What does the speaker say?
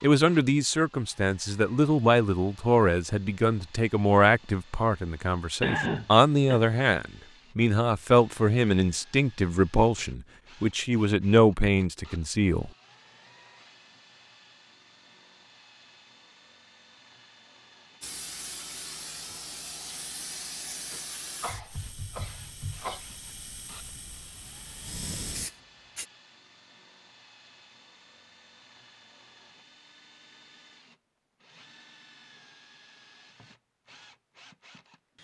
It was under these circumstances that little by little Torres had begun to take a more active part in the conversation. On the other hand, Minha felt for him an instinctive repulsion, which she was at no pains to conceal.